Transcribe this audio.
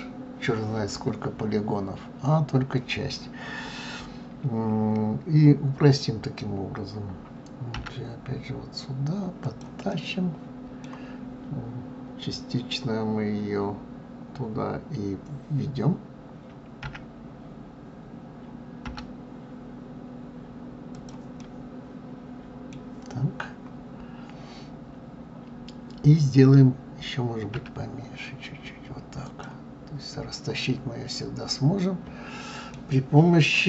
Черт знает сколько полигонов, а только часть. И упростим таким образом. Опять же вот сюда подтащим. Частично мы ее туда и введем. Так. И сделаем еще, может быть, поменьше чуть-чуть. Вот так. То есть растащить мы ее всегда сможем при помощи